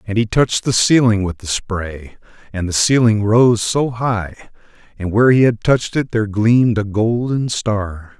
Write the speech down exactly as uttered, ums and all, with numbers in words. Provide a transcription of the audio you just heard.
And he touched the ceiling with the spray, and the ceiling rose so high, and where he had touched it there gleamed a golden star.